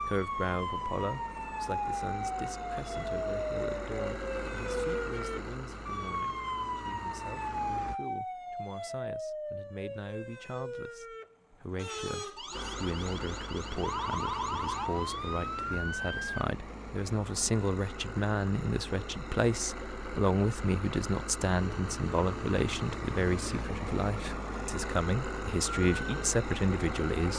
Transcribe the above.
curved brow of Apollo. It's like the sun's disc crescent over a hill at dawn. At his feet rose the wings of the morning. He himself had been cruel to Marsyas and had made Niobe childless. Horatio, who in order to report Hamlet for his cause a right to be unsatisfied, there is not a single wretched man in this wretched place, along with me, who does not stand in symbolic relation to the very secret of life. This is coming. The history of each separate individual is,